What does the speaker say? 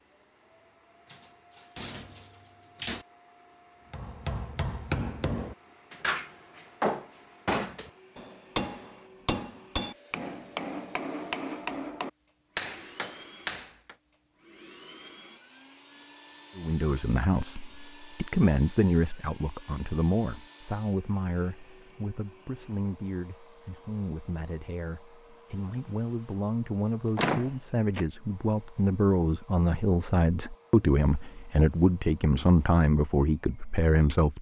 Windows in the house. It commends the nearest outlook onto the moor, foul with mire, with a bristling beard, and hung with matted hair. It might well have belonged to one of those old savages who dwelt in the burrows on the hillsides. Go to him, and it would take him some time before he could prepare himself